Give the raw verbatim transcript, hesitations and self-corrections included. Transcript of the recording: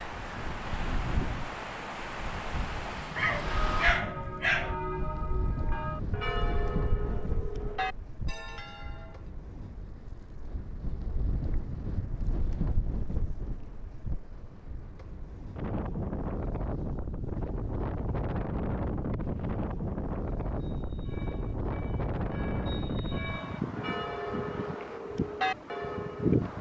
(no speech)